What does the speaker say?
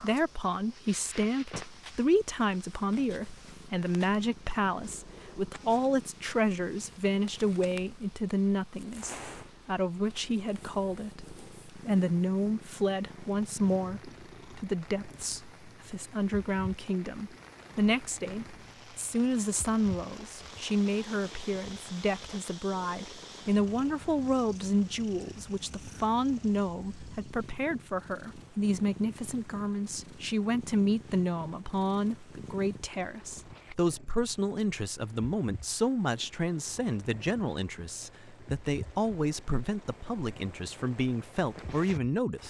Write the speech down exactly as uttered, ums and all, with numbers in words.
Thereupon he stamped three times upon the earth, and the magic palace, with all its treasures, vanished away into the nothingness out of which he had called it, and the gnome fled once more to the depths of his underground kingdom. The next day, as soon as the sun rose, she made her appearance, decked as a bride, in the wonderful robes and jewels which the fond gnome had prepared for her. In these magnificent garments, she went to meet the gnome upon the great terrace. Those personal interests of the moment so much transcend the general interests that they always prevent the public interest from being felt or even noticed.